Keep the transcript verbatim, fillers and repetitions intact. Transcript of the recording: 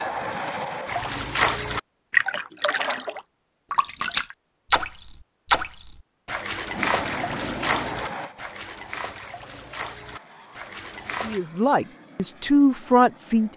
He is light. His two front feet